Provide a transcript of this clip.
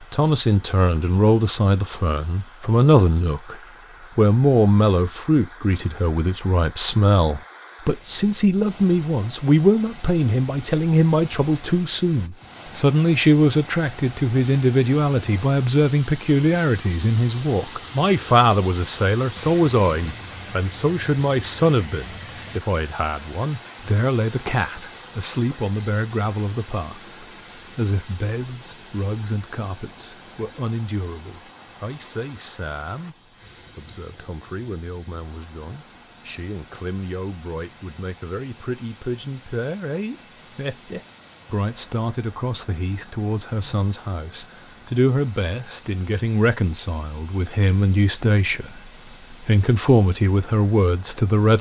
Thomasin turned and rolled aside the fern from another nook, where more mellow fruit greeted her with its ripe smell. "But since he loved me once, we will not pain him by telling him my trouble too soon." Suddenly she was attracted to his individuality by observing peculiarities in his walk. "My father was a sailor, so was I, and so should my son have been, if I had had one." There lay the cat, asleep on the bare gravel of the path, as if beds, rugs, and carpets were unendurable. "I say, Sam," observed Humphrey when the old man was gone, "she and Clymyo Bright would make a very pretty pigeon pair, eh?" Bright started across the heath towards her son's house to do her best in getting reconciled with him and Eustacia, in conformity with her words to the red